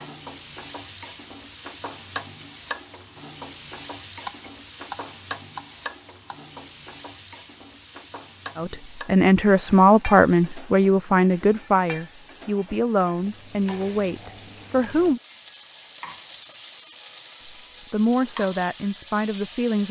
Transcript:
Out and enter a small apartment where you will find a good fire. You will be alone and you will wait. For whom? The more so that, in spite of the feelings